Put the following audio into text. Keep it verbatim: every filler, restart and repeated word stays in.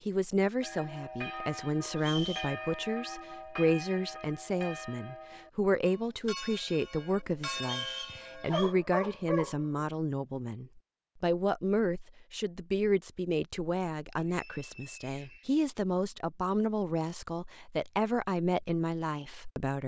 He was never so happy as when surrounded by butchers, grazers, and salesmen who were able to appreciate the work of his life and who regarded him as a model nobleman. By what mirth should the beards be made to wag on that Christmas day? "He is the most abominable rascal that ever I met in my life," about